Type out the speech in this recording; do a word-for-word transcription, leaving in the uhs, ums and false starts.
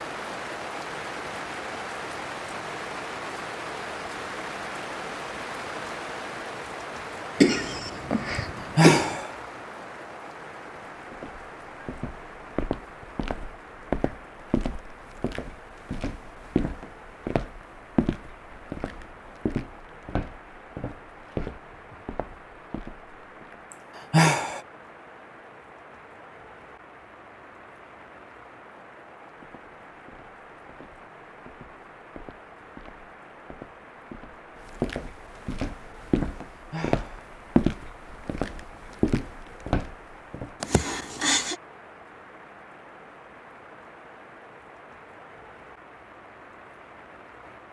(no speech)